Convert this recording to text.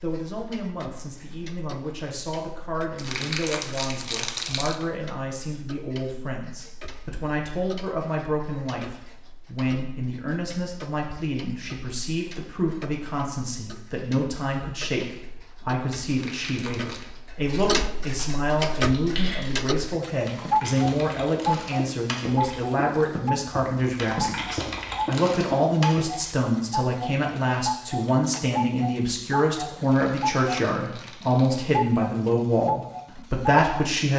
Though it is only a month since the evening on which I saw the card in the window at Wandsworth, Margaret and I seemed to be old friends. But when I told her of my broken life—when, in the earnestness of my pleading, she perceived the proof of a constancy that no time could shake—I could see that she wavered. A look, a smile, a movement of the graceful head is a more eloquent answer than the most elaborate of Miss Carpenter's rhapsodies. I looked at all the newest stones till I came at last to one standing in the obscurest corner of the churchyard, almost hidden by the low wall. But that which she had